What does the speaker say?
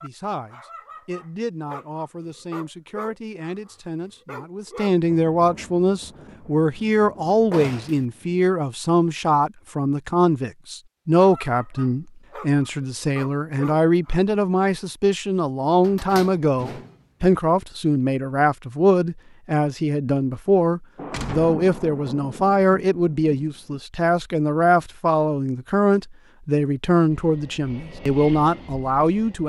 Besides, it did not offer the same security, and its tenants, notwithstanding their watchfulness, were here always in fear of some shot from the convicts. "No, Captain," answered the sailor, "and I repented of my suspicion a long time ago." Pencroft soon made a raft of wood, as he had done before, though if there was no fire it would be a useless task, and the raft following the current, they returned toward the Chimneys. "They will not allow you to